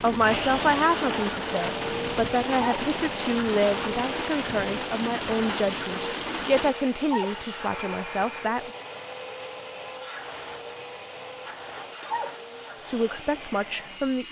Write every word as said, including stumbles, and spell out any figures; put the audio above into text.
Of myself I have nothing to say, but that I have hitherto lived without the concurrence of my own judgment; yet I continue to flatter myself that, to expect much from the